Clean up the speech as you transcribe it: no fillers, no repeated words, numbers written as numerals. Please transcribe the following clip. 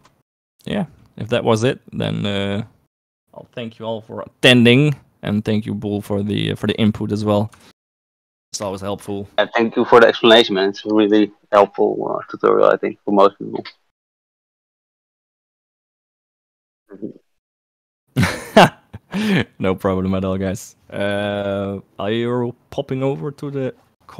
yeah, if that was it, then I'll thank you all for attending, and thank you, Bull, for the input as well. It's always helpful. And thank you for the explanation, man. It's a really helpful tutorial, I think, for most people. No problem at all, guys. Are you popping over to the